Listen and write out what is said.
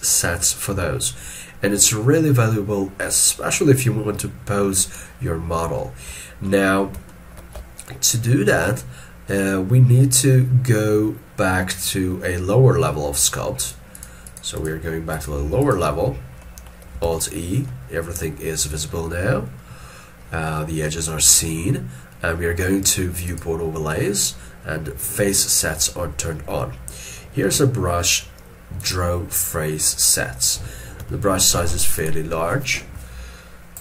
sets for those. And it's really valuable, especially if you want to pose your model. Now, to do that, we need to go back to a lower level of Sculpt. So we're going back to a lower level. Alt-E, everything is visible now. The edges are seen, and we are going to Viewport Overlays, and face sets are turned on. Here's a brush, Draw Face Sets. The brush size is fairly large.